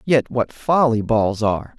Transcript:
Yet what folly balls are!